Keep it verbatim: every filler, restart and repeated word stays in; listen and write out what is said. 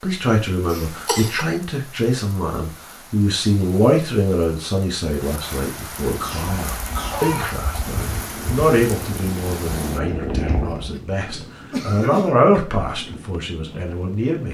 Please try to remember, you're trying to trace a man who was seen loitering around Sunnyside last night before a car. Big crash, not able to do more than nine or ten knots at best. And another hour passed before she was anywhere near me.